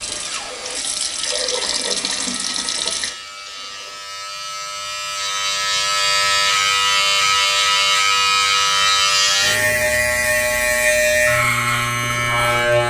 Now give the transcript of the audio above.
(no speech)